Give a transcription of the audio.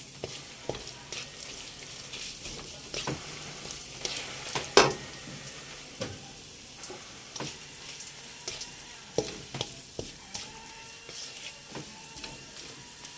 (no speech)